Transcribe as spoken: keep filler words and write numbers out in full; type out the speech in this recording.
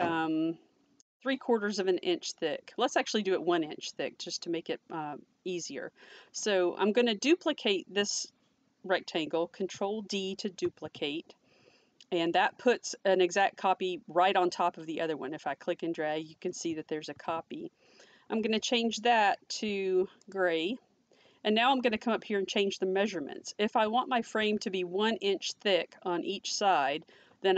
um, three quarters of an inch thick. Let's actually do it one inch thick just to make it uh, easier. So I'm going to duplicate this rectangle, Control D to duplicate, and that puts an exact copy right on top of the other one. If I click and drag, you can see that there's a copy. I'm going to change that to gray, and now I'm going to come up here and change the measurements. If I want my frame to be one inch thick on each side, then